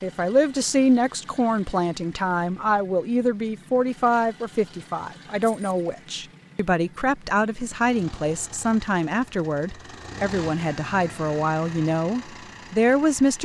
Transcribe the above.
If I live to see next corn planting time, I will either be 45 or 55. I don't know which. Everybody crept out of his hiding place sometime afterward. Everyone had to hide for a while, you know. There was Mr.